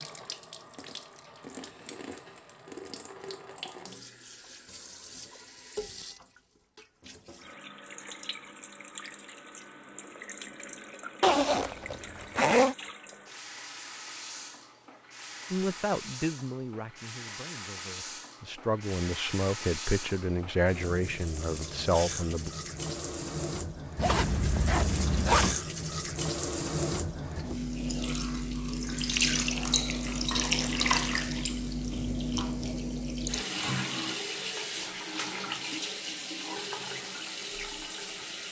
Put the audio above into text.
Without dismally racking his brains over the struggle in the smoke, had pictured an exaggeration of itself and the